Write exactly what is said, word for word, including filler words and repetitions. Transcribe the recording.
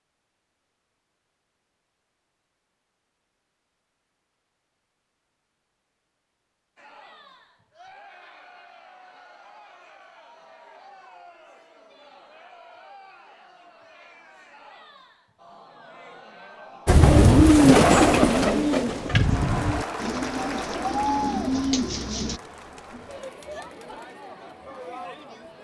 (no speech)